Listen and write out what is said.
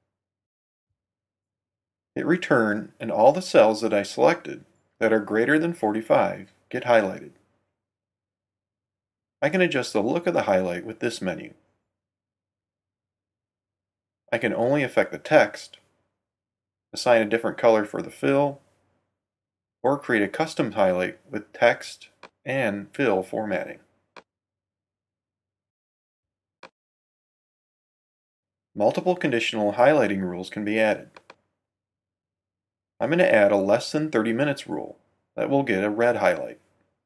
Hit return and all the cells that I selected that are greater than 45 get highlighted. I can adjust the look of the highlight with this menu. I can only affect the text, assign a different color for the fill, or create a custom highlight with text and fill formatting. Multiple conditional highlighting rules can be added. I'm going to add a less than 30 minutes rule that will get a red highlight.